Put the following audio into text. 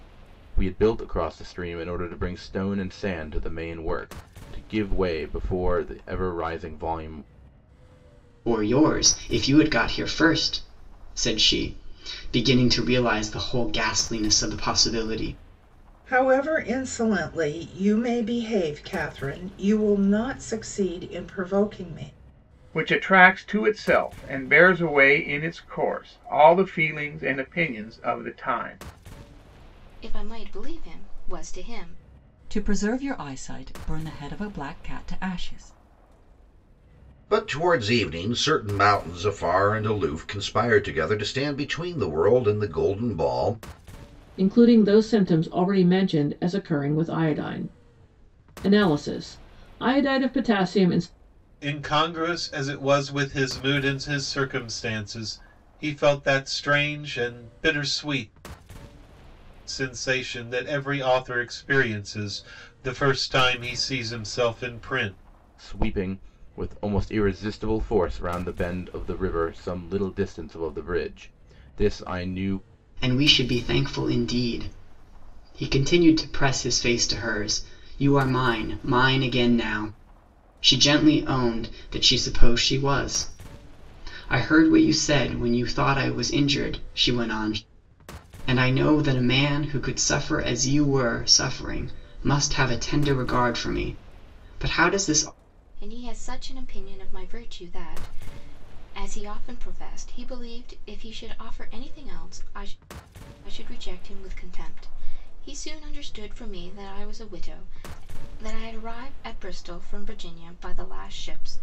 We had built across the stream in order to bring stone and sand to the main work, to give way before the ever-rising volume. "Or yours, if you had got here first," said she, beginning to realize the whole ghastliness of the possibility. "However insolently you may behave, Catherine, you will not succeed in provoking me." "Which attracts to itself and bears away in its course all the feelings and opinions of the time." If I might believe him, was to him, "To preserve your eyesight, burn the head of a black cat to ashes." But towards evening certain mountains afar and aloof conspired together to stand between the world and the golden ball, including those symptoms already mentioned as occurring with iodine. Analysis: iodide of potassium incongruous as it was with his mood and his circumstances, he felt that strange and bittersweet sensation that every author experiences the first time he sees himself in print. Sweeping with almost irresistible force round the bend of the river some little distance above the bridge. This I knew, and we should be thankful indeed. He continued to press his face to hers. "You are mine, mine again now." She gently owned that she supposed she was. "I heard what you said when you thought I was injured," she went on, "and I know that a man who could suffer as you were suffering must have a tender regard for me. But how does this—" And he has such an opinion of my virtue that, as he often professed, he believed if he should offer anything else, I should reject him with contempt. He soon understood from me that I was a widow, that I had arrived at Bristol from Virginia by the last ships,